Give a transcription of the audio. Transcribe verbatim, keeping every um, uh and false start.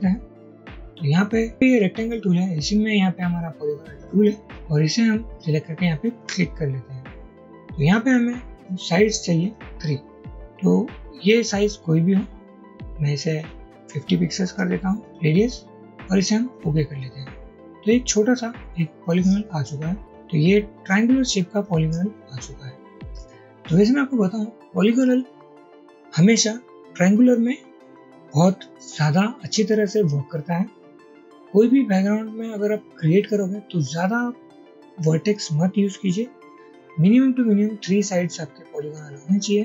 है। तो यहाँ पे ये रेक्टेंगल टूल है, इसी में यहाँ पे हमारा पॉलीगॉन टूल है और इसे हम सिलेक्ट करके यहाँ पे क्लिक कर लेते हैं। तो यहाँ पे हमें साइज चाहिए थ्री, तो ये साइज कोई भी हो, मैं इसे फिफ्टी पिक्सल्स कर देता हूँ रेडियस और इसे हम ओके कर लेते हैं। तो एक छोटा सा एक पॉलीगॉन आ चुका है। तो ये ट्रायंगुलर शेप का पॉलीगॉन आ चुका है। तो वैसे मैं आपको बताऊं, पॉलीगॉनल हमेशा ट्रायंगुलर में बहुत ज़्यादा अच्छी तरह से वर्क करता है। कोई भी बैकग्राउंड में अगर आप क्रिएट करोगे तो ज़्यादा वर्टेक्स मत यूज़ कीजिए, minimum to minimum three sides आपके पॉलीगॉनल होने चाहिए